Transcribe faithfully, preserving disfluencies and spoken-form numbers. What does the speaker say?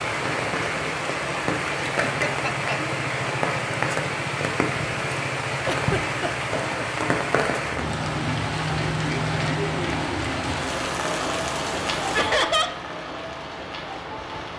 (no speech)